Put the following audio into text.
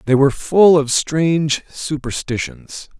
They were full of strange superstitions.